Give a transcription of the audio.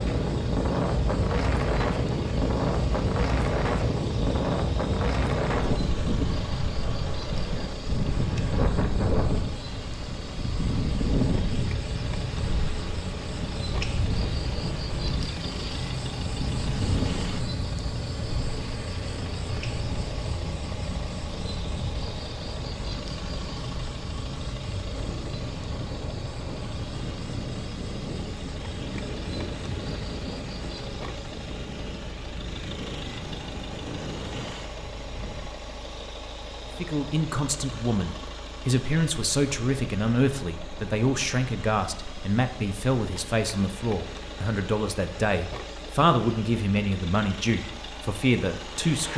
Fickle, inconstant woman. His appearance was so terrific and unearthly that they all shrank aghast, and Matt B fell with his face on the floor. $100 that day. Father wouldn't give him any of the money due, for fear that 2